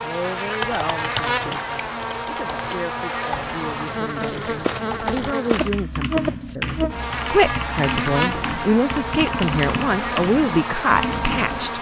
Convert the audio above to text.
Very, very well, Mrs. Jake. He doesn't care if his dad really hurt anything, but he's always doing something absurd. "Quick!" cried the boy. "We must escape from here at once, or we will be caught and hatched."